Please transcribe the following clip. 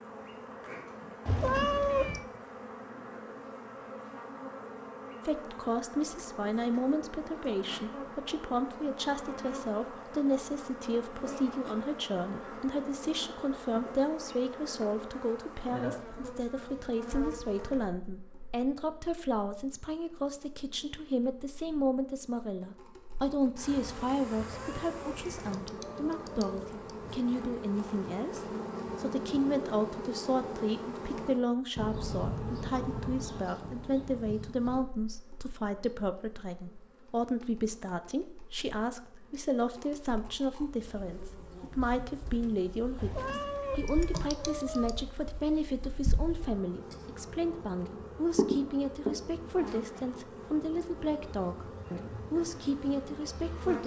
It caused Mrs. Vine a moment's perturbation, but she promptly adjusted herself to the necessity of proceeding on her journey, and her decision confirmed Darrow's vague resolve to go to Paris instead of retracing his way to London. Anne dropped her flowers and sprang across the kitchen to him at the same moment as Marilla. "I don't see as fireworks would help Ucho's auntie," remarked Dorothy. "Can you do anything else?" So the king went out to the sword tree and picked a long sharp sword and tied it to his belt and went away to the mountains to fight the purple dragon. "Oughtn't we be starting?" she asked, with a lofty assumption of indifference. It might have been Lady Ulrica's. "He only practices magic for the benefit of his own family," explained Bungle, who was keeping at a respectful distance from the little black dog.